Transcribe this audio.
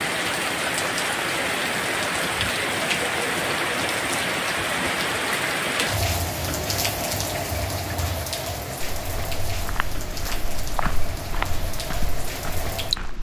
(no speech)